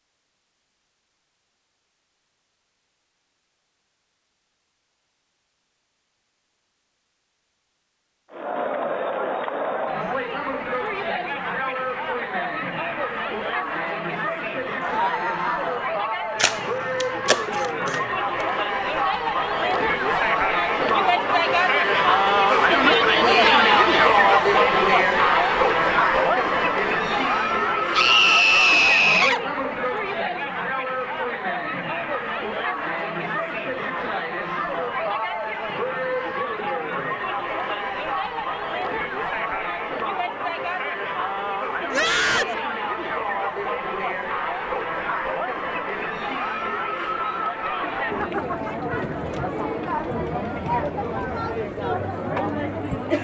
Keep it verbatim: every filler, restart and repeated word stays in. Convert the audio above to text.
(no speech)